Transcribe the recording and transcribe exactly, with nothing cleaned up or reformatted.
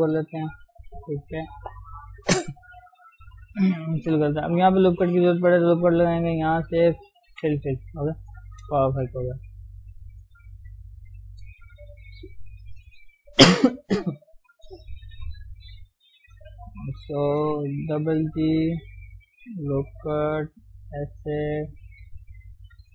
बोल लेते हैं, ठीक है। चल करते हैं। अब यहाँ पे लूप कट की जरूरत पड़े तो लूप कट लगाएंगे यहाँ से, फिल फिल हो गया, परफेक्ट हो गया। सो डबल जी लूप कट ऐसे